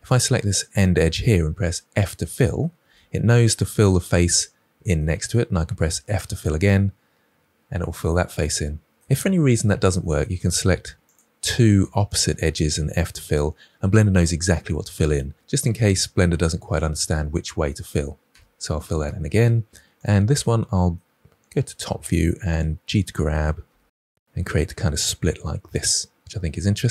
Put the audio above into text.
If I select this end edge here and press F to fill, it knows to fill the face in next to it, and I can press F to fill again, and it will fill that face in. If for any reason that doesn't work, you can select two opposite edges and F to fill, and Blender knows exactly what to fill in, just in case Blender doesn't quite understand which way to fill. So I'll fill that in again, and this one I'll go to top view and G to grab and create a kind of split like this, which I think is interesting.